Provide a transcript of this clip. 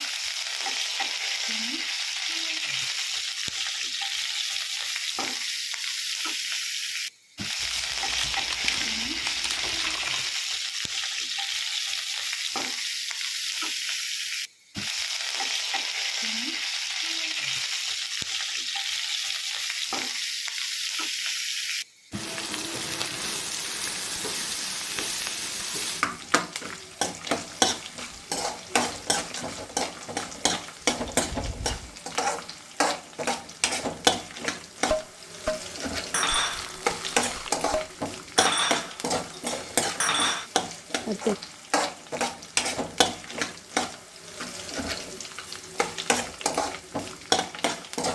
Okay.